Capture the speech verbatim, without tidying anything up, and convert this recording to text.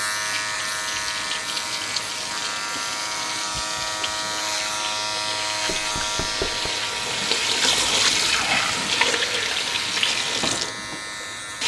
(no speech)